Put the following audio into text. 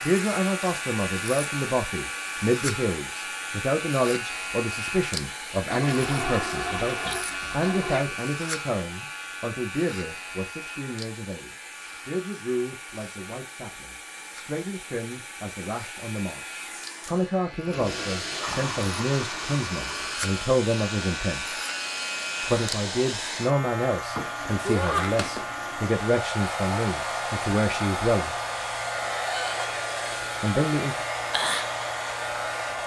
Here's what our foster mother dwelt in the bothy, mid the hills, without the knowledge or the suspicion of any living person about her, and without anything occurring until Deirdre was 16 years of age. Deirdre grew like the white sapling, straight and trim as the rash on the moss. Connachar, King of Ulster, sent for his nearest kinsmen, and he told them of his intent. But if I did, no man else can see her unless he get directions from me as to where she is dwelling. And bring me